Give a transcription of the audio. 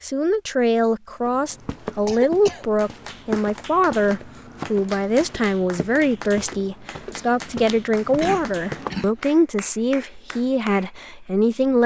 Soon the trail crossed a little brook, and my father, who by this time was very thirsty, stopped to get a drink of water, looking to see if he had anything